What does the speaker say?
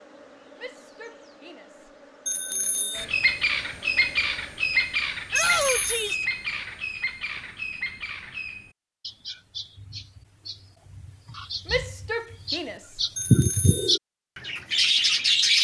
Mr. Penis. Oh, jeez! Mr. Penis.